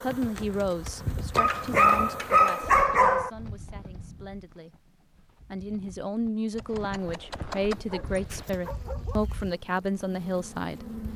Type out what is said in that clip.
Suddenly he rose, stretched his arms to the west, where the sun was setting splendidly, and in his own musical language prayed to the Great Spirit. Smoke from the cabins on the hillside.